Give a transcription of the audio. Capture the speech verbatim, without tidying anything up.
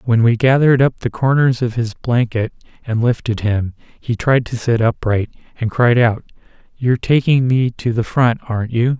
When we gathered up the corners of his blanket and lifted him, he tried to sit upright and cried out, "You're taking me to the front, aren't you?"